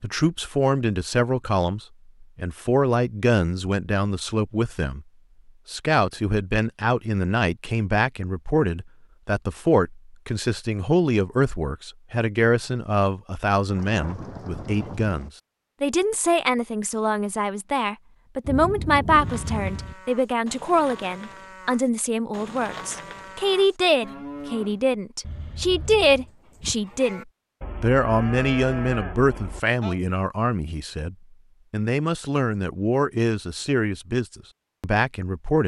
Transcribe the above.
The troops formed into several columns, and 4 light guns went down the slope with them. Scouts who had been out in the night came back and reported that the fort, consisting wholly of earthworks, had a garrison of 1,000 men with 8 guns. They didn't say anything so long as I was there, but the moment my back was turned, they began to quarrel again, and in the same old words. Katie did, Katie didn't. She did, she didn't. There are many young men of birth and family in our army, he said, and they must learn that war is a serious business. Back and reported